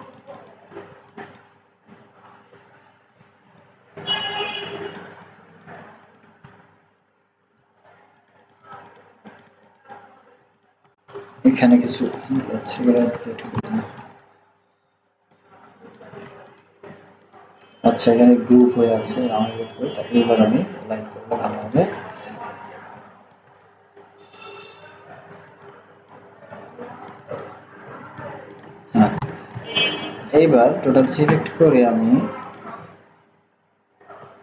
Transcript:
এখানে কিছু আছে আচ্ছা এখানে গ্রুপ হয়ে আছে রাউন্ড উপরে তাহলে এবার আমি লাইন করব ভালো হবে হ্যাঁ এইবার টোটাল সিলেক্ট করে আমি